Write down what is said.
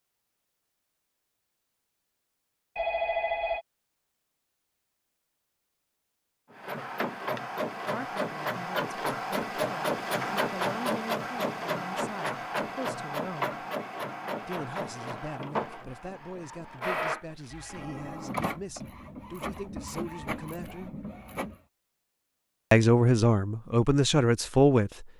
Dealing houses is bad enough, but if that boy has got the big dispatches you say he has and he's missing, don't you think the soldiers will come after him? Bags over his arm, opened the shutter its full width,